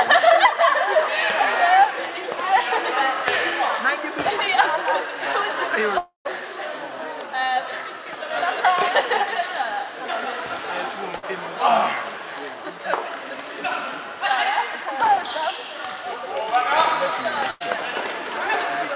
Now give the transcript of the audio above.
(no speech)